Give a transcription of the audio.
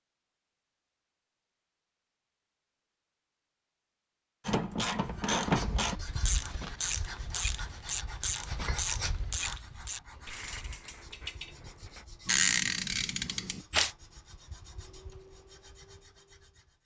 (no speech)